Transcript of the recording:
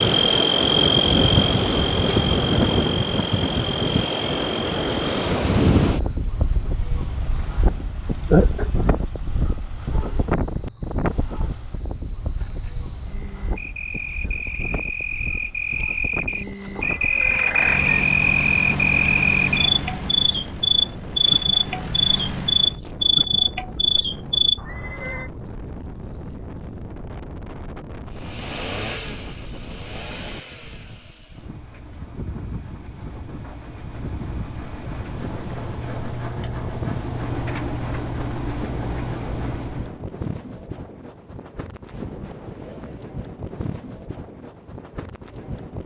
(no speech)